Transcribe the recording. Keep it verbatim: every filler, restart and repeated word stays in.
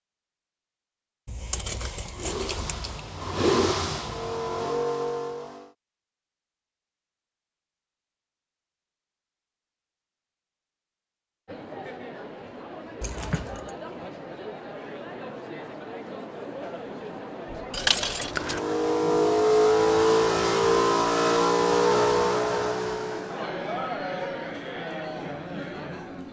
(no speech)